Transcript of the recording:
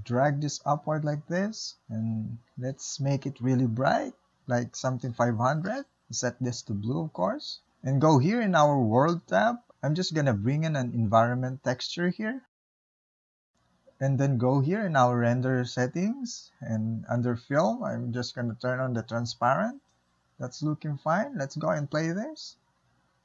drag this upward like this, and let's make it really bright, like something 500. Set this to blue, of course, and go here in our world tab. I'm just gonna bring in an environment texture here, and then go here in our render settings, and under film, I'm just gonna turn on the transparent. That's looking fine. Let's go and play this.